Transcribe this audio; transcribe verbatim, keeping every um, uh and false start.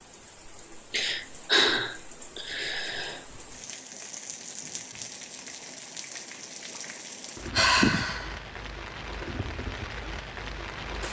(no speech)